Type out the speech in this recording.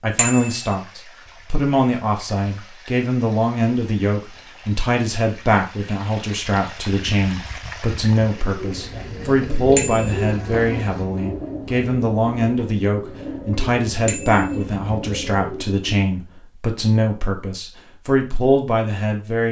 I finally stopped, put him on the offside, gave him the long end of the yoke, and tied his head back with a halter strap to the chain, but to no purpose, for he pulled by the head very heavily. Gave him the long end of the yoke, and tied his head back with a halter strap to the chain, but to no purpose, for he pulled by the head very